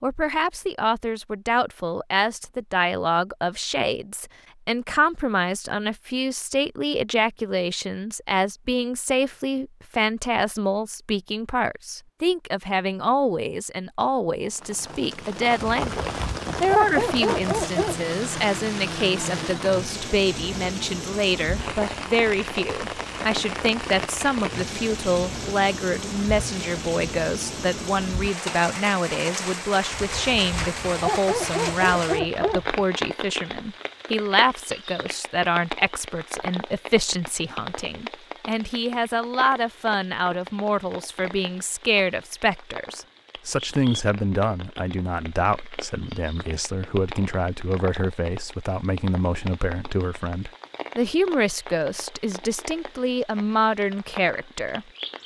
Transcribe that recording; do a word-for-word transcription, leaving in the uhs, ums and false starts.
Or perhaps the authors were doubtful as to the dialogue of shades, and compromised on a few stately ejaculations as being safely phantasmal speaking parts. Think of having always and always to speak a dead language. There are a few instances, as in the case of the ghost baby mentioned later, but very few. I should think that some of the futile, laggard messenger boy ghosts that one reads about nowadays would blush with shame before the wholesome raillery of the porgy fisherman. He laughs at ghosts that aren't experts in efficiency haunting, and he has a lot of fun out of mortals for being scared of specters. Such things have been done, I do not doubt, said Madame Goesler, who had contrived to avert her face without making the motion apparent to her friend. The humorous ghost is distinctly a modern character.